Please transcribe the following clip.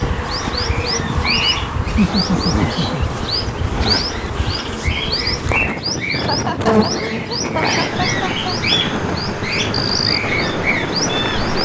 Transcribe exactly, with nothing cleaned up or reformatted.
(no speech)